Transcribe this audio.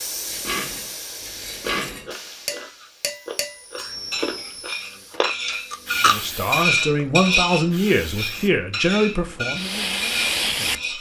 The stars during 1,000 years was here generally performed.